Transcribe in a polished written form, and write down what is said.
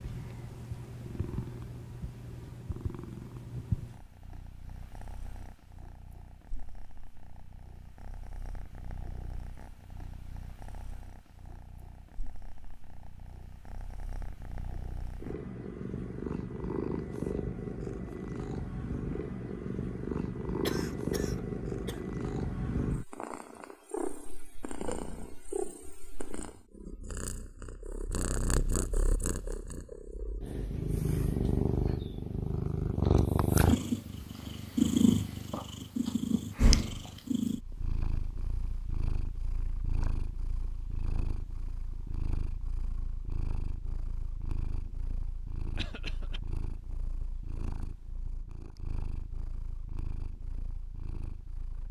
(no speech)